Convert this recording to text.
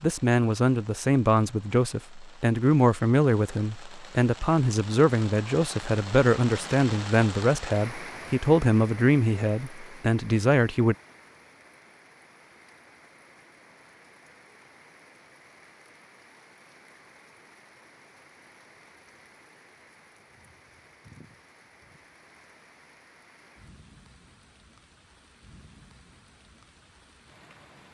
This man was under the same bonds with Joseph, and grew more familiar with him, and upon his observing that Joseph had a better understanding than the rest had, he told him of a dream he had, and desired he would